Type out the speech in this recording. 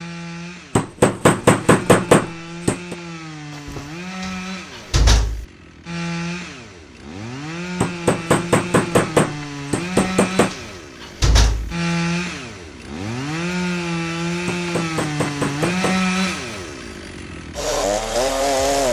(no speech)